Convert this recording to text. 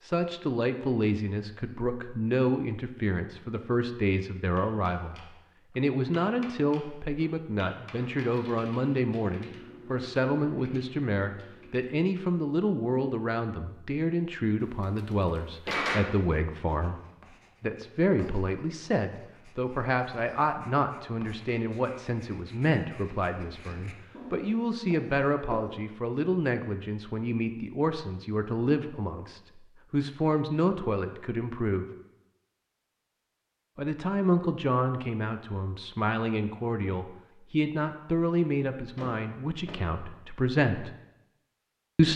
Such delightful laziness could brook no interference for the first days of their arrival, and it was not until Peggy McNutt ventured over on Monday morning for a settlement with Mr. Merrick that any from the little world around them dared intrude upon the dwellers at the Wegg farm. That's very politely said, though perhaps I ought not to understand in what sense it was meant, replied Miss Vernon. But you will see a better apology for a little negligence when you meet the Orsons you are to live amongst, whose forms no toilet could improve. By the time Uncle John came out to him, smiling and cordial, he had not thoroughly made up his mind which account to present.